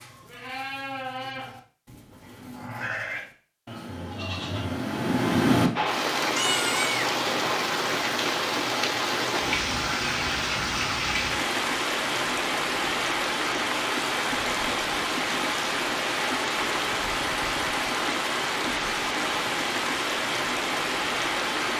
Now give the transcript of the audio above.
(no speech)